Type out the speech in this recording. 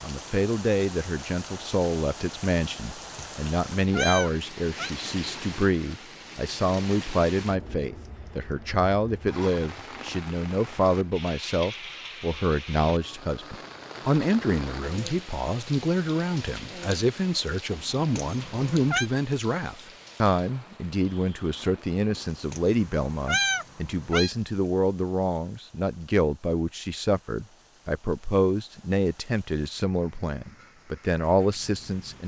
on the fatal day that her gentle soul left its mansion, and not many hours ere she ceased to breathe, I solemnly plighted my faith that her child, if it lived, should know no father but myself or her acknowledged husband. On entering the room, he paused and glared around him, as if in search of someone on whom to vent his wrath. Time, indeed, when to assert the innocence of Lady Belmont, and to blazon to the world the wrongs, not guilt, by which she suffered, I proposed, nay attempted, a similar plan. But then all assistance and